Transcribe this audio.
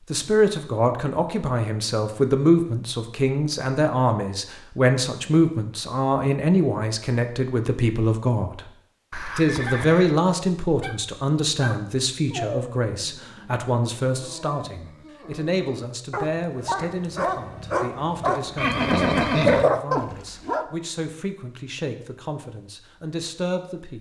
The Spirit of God can occupy himself with the movements of kings and their armies when such movements are in any wise connected with the people of God. It is of the very last importance to understand this feature of grace at one's first starting. It enables us to bear with steadiness of heart the after-discomforts of violence, which so frequently shake the confidence and disturb the peace